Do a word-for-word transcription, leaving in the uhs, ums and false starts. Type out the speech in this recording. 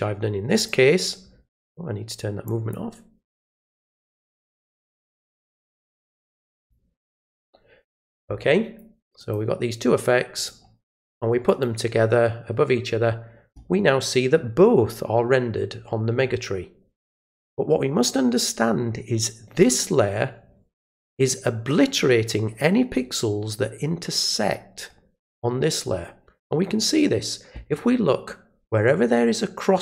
I've done in this case, oh, I need to turn that movement off. Okay, so we've got these two effects and we put them together above each other. We now see that both are rendered on the Megatree. But what we must understand is this layer is obliterating any pixels that intersect on this layer. And we can see this. If we look wherever there is a cross